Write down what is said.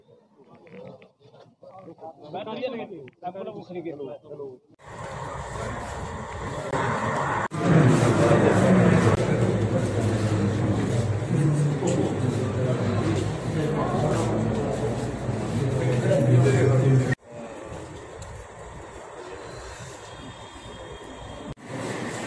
(no speech)